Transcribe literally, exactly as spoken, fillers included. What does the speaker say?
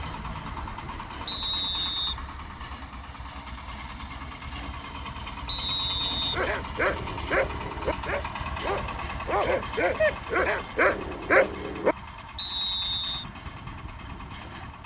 (no speech)